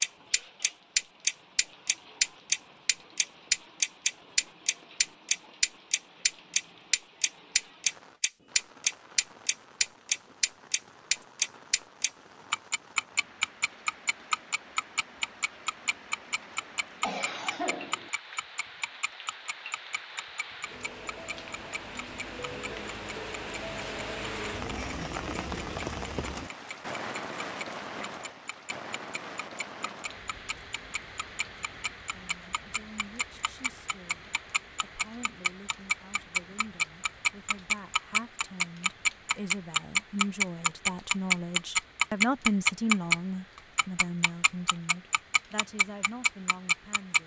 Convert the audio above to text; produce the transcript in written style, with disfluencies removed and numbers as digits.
Upon which she stood, apparently looking out of the window, with her back half turned. Isabel enjoyed that knowledge. "I have not been sitting long," Madame Nell continued. "That is, I have not been long with Pansy.